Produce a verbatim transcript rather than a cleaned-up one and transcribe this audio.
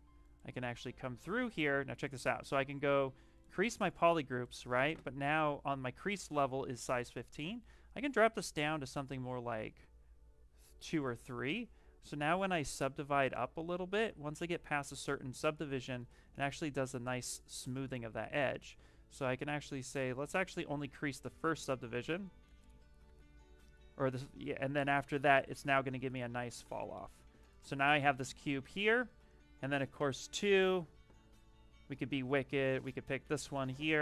I can actually come through here. Now check this out. So I can go increase my polygroups, right? But now on my crease level is size fifteen. I can drop this down to something more like two or three. So now when I subdivide up a little bit, once I get past a certain subdivision, it actually does a nice smoothing of that edge. So I can actually say, let's actually only crease the first subdivision. Or this, yeah, and then after that, it's now going to give me a nice fall off. So now I have this cube here. And then, of course, two. We could be wicked. We could pick this one here.